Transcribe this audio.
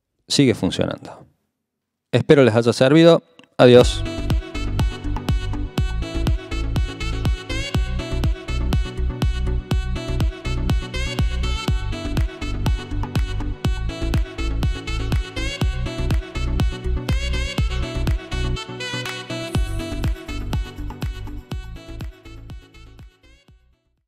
sigue funcionando. Espero les haya servido. Adiós.